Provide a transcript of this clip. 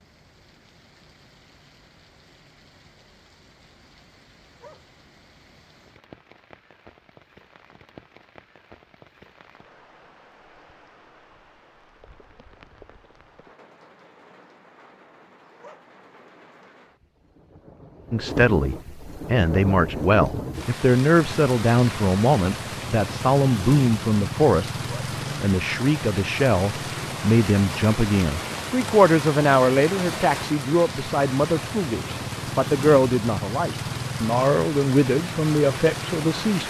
Steadily, and they marched well. If their nerves settled down for a moment, that solemn boom from the forest and the shriek of the shell made them jump again. 3/4 of an hour later, her taxi drew up beside Mother Kruger's, but the girl did not alight, gnarled and withered from the effects of the ceasefire.